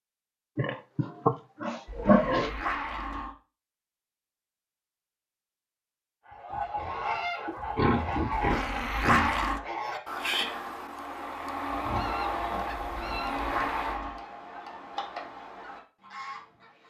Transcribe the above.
(no speech)